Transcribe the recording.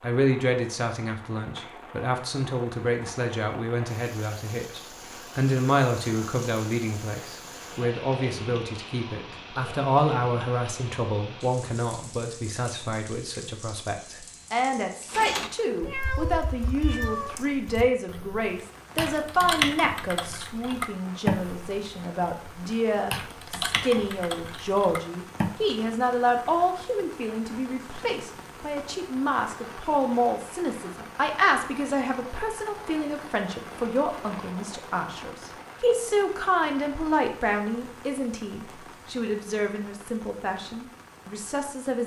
I really dreaded starting after lunch, but after some trouble to break the sledge out, we went ahead without a hitch, and in a mile or two recovered our leading place, with obvious ability to keep it. After all our harassing trouble, one cannot but be satisfied with such a prospect. And at sight too, without the usual 3 days of grace, there's a fine knack of sweeping generalization about dear, skinny old Georgie. He has not allowed all human feeling to be replaced by a cheap mask of Pall Mall cynicism. I ask because I have a personal feeling of friendship for your uncle, Mr. Ashurst. He's so kind and polite, Brownie, isn't he? She would observe in her simple fashion. The recesses of his